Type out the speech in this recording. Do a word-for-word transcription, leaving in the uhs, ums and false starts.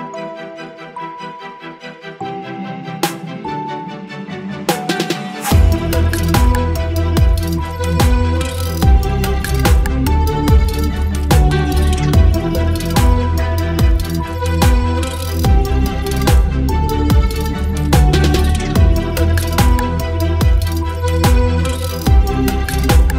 (no speech)